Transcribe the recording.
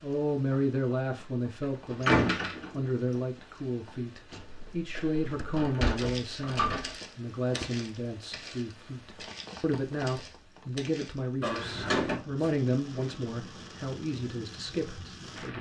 Oh, merry their laugh when they felt the land under their light cool feet. Each laid her comb on yellow sand, and the gladsome dance through feet. Word of it now, and will give it to my readers, reminding them once more how easy it is to skip